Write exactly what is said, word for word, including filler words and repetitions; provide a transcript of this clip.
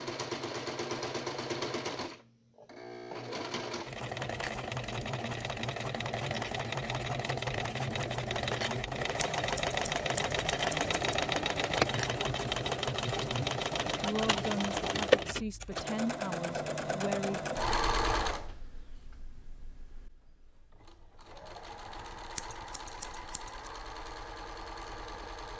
War guns have ceased for ten hours. Wary.